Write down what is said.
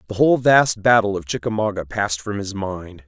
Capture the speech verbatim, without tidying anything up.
The whole vast battle of Chickamauga passed from his mind.